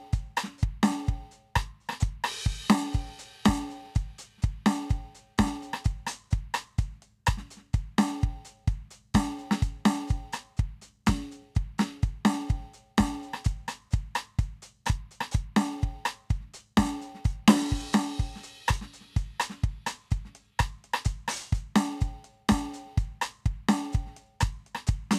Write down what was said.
(no speech)